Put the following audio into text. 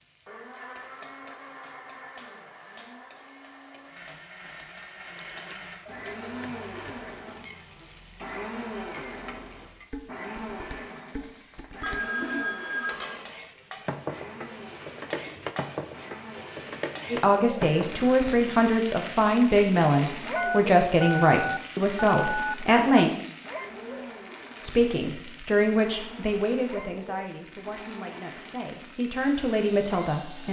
August days, 2 or 3 hundreds of fine big melons were just getting ripe. It was so, at length, speaking, during which they waited with anxiety for what he might next say, he turned to Lady Matilda and